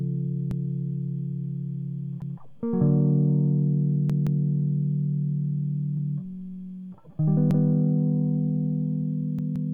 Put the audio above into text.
(no speech)